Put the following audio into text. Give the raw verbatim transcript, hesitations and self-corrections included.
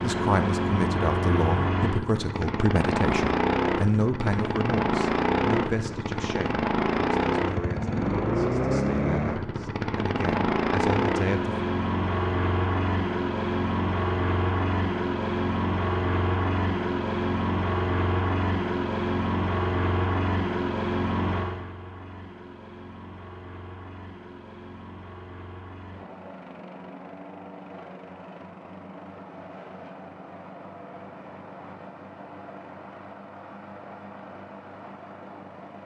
This crime was committed after long, hypocritical premeditation, and no pang of remorse, no vestige of shame, caused those myriads of witnesses to stay their hands, and again, as on the day of the